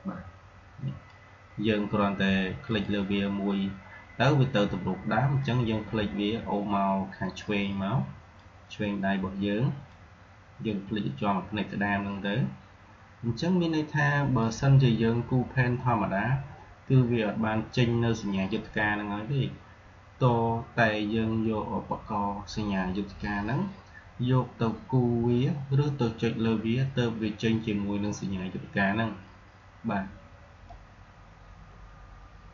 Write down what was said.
dương còn để click lừa bia mùi tới với từ tập ruột đám chẳng dương click bia ô màu hàng truyền máu truyền đây bột dưỡng dương click cho một này cái đam lần tới chẳng mình tha bờ sân thì dương cu pen thôi mà đá cứ việc ban chinh nơi nhà dịch ca nó nói thì to tay dương vô ở bậc co xây nhà dịch ca nắng vô tàu cu vía rước tàu chạy lơ vía tơ về chinh chỉ mùi nâng xây nhà dịch ca nâng bà